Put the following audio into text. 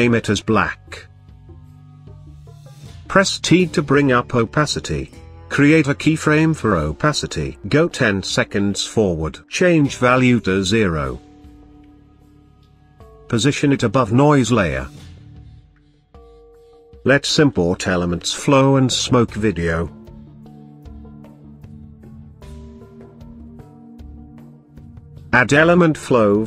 name it as black. Press T to bring up opacity. Create a keyframe for opacity. Go 10 seconds forward. Change value to 0. Position it above noise layer. Let's import elements flow and smoke video. Add element flow